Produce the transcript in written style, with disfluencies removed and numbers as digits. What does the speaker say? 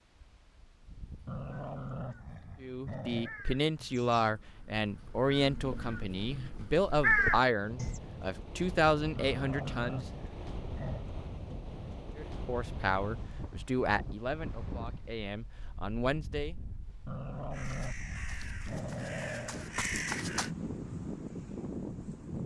To the Peninsular and Oriental Company, built of iron of 2,800 tons, horsepower, was due at 11 o'clock a.m. on Wednesday.